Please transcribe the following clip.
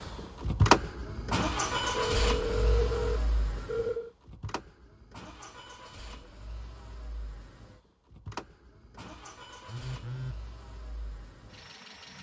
(no speech)